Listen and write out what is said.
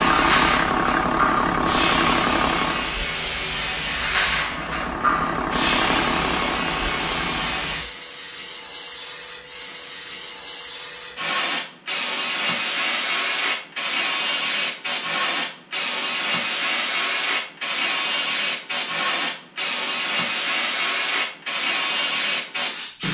(no speech)